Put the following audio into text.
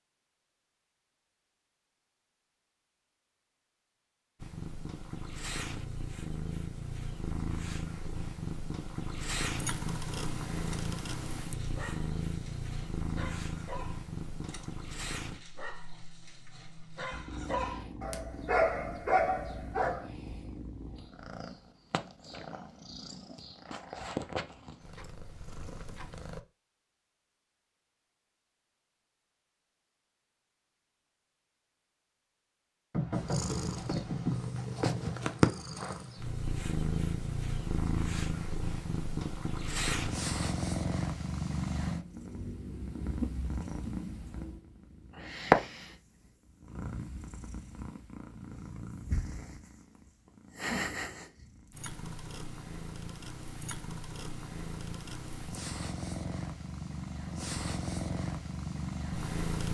(no speech)